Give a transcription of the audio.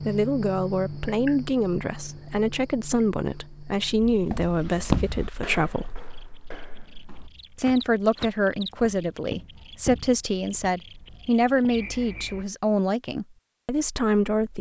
The little girl wore a plain gingham dress and a checkered sunbonnet, as she knew they were best fitted for travel. Sanford looked at her inquisitively, sipped his tea, and said he never made tea to his own liking. By this time Dorothy